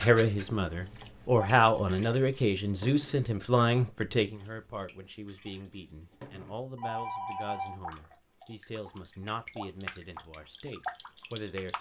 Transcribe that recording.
Hera, his mother, or how on another occasion Zeus sent him flying for taking her apart when she was being beaten, and all the battles of the gods in Homer. These tales must not be admitted into our state, whether they are